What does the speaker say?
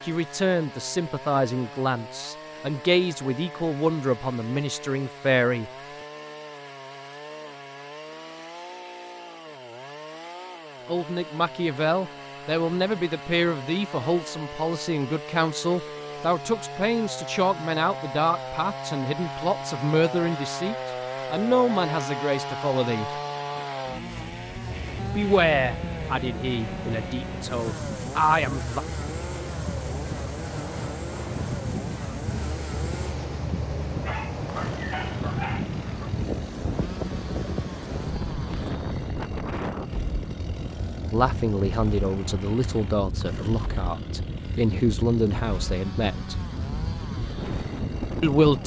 He returned the sympathizing glance, and gazed with equal wonder upon the ministering fairy. Old Nick Machiavel, there will never be the peer of thee for wholesome policy and good counsel. Thou tookst pains to chalk men out the dark paths and hidden plots of murder and deceit, and no man has the grace to follow thee. Beware, added he in a deep tone, I am laughingly handed over to the little daughter of Lockhart, in whose London house they had met. Will